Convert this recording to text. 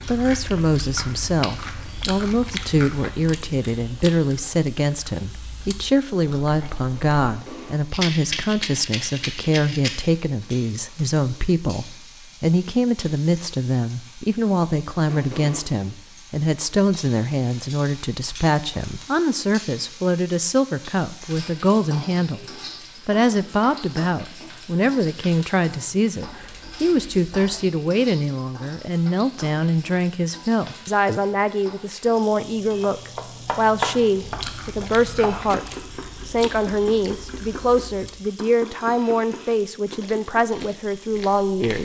But as for Moses himself, while the multitude were irritated and bitterly set against him, he cheerfully relied upon God and upon his consciousness of the care he had taken of these, his own people. And he came into the midst of them, even while they clamored against him, and had stones in their hands in order to dispatch him. On the surface floated a silver cup with a golden handle, but as it bobbed about, whenever the king tried to seize it, he was too thirsty to wait any longer, and knelt down and drank his fill. His eyes on Maggie with a still more eager look, while she, with a bursting heart, sank on her knees to be closer to the dear time-worn face which had been present with her through long years.